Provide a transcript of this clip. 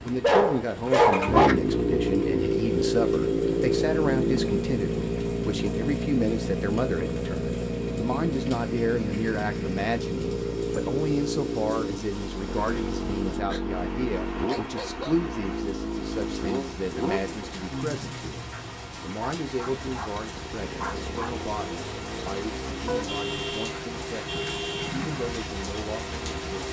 When the children got home from the night expedition and had eaten supper, they sat around discontentedly, wishing every few minutes that their mother had returned. The mind does not err in the mere act of imagining, but only insofar as it is regarded as being without the idea, which excludes the existence of such things as it imagines to be present to it. The mind is able to regard its present external bodies, by which the human body is once constructed, even though they can no longer exist